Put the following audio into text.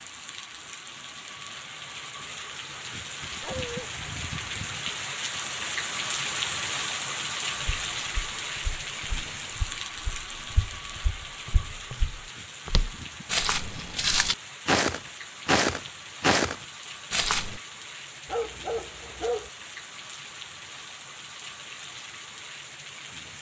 (no speech)